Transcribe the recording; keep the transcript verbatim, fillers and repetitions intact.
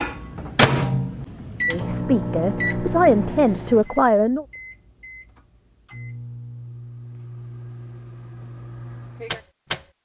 Speaker, but I intend to acquire a no-